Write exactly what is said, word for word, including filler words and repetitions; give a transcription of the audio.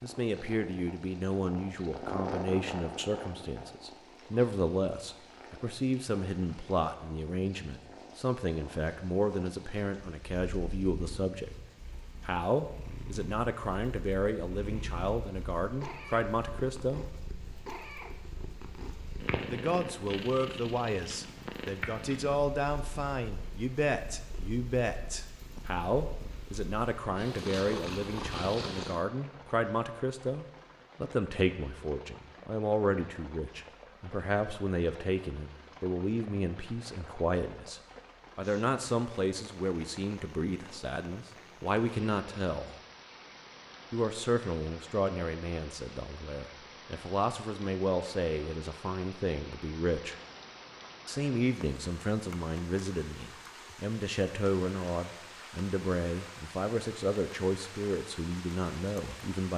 This may appear to you to be no unusual combination of circumstances. Nevertheless, I perceive some hidden plot in the arrangement. Something, in fact, more than is apparent on a casual view of the subject. How? Is it not a crime to bury a living child in a garden? Cried Monte Cristo. The gods will work the wires. They've got it all down fine. You bet. You bet. How? Is it not a crime to bury a living child in a garden? Cried Monte Cristo. Let them take my fortune. I am already too rich, and perhaps when they have taken it, they will leave me in peace and quietness. Are there not some places where we seem to breathe sadness? Why, we cannot tell. You are certainly an extraordinary man, said Danglars, and philosophers may well say it is a fine thing to be rich. The same evening some friends of mine visited me, M. de Chateau Renaud, M. Debray, and five or six other choice spirits whom you do not know, even by